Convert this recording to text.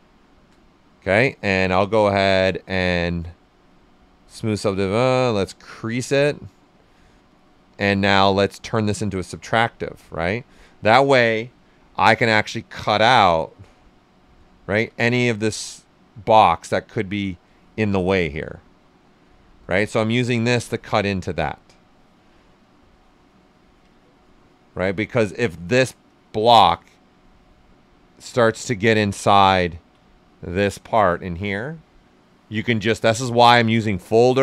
Okay, and I'll go ahead and smooth subdivision. Let's crease it. And now let's turn this into a subtractive, right? That way I can actually cut out, right, any of this box that could be in the way here, right? So I'm using this to cut into that, right? Because if this block starts to get inside this part in here, you can just, this is why I'm using folder.